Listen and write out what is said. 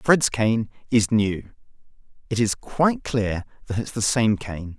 Fred's cane is new. It is quite clear that it's the same cane.